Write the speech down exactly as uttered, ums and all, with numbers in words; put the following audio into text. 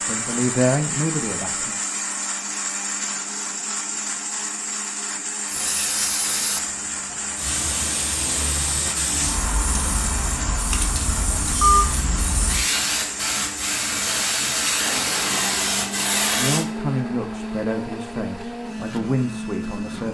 Company nobody at that. The old cunning looks spread over his face, like a wind sweep on the surface.